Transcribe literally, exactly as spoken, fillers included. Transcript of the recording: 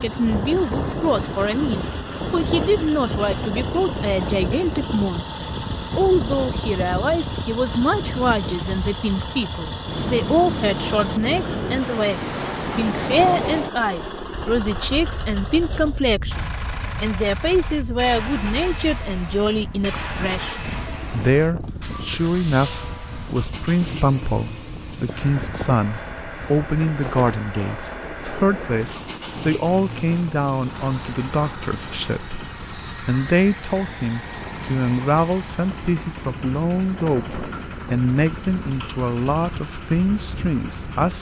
Threatened building close for a meal, for he did not like to be called a gigantic monster. Although he realized he was much larger than the pink people. They all had short necks and legs, pink hair and eyes, rosy cheeks and pink complexions, and their faces were good-natured and jolly in expression. There, sure enough, was Prince Bumpo, the king's son, opening the garden gate. To heard this, they all came down onto the doctor's ship, and they told him to unravel some pieces of long rope and make them into a lot of thin strings as